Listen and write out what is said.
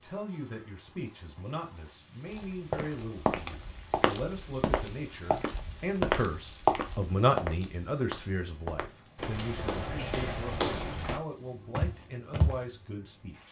tell you that your speech is monotonous may mean very little to you. So let us look at the nature and the curse of monotony in other spheres of life. Then we shall appreciate more fully how it will blight an otherwise good speech.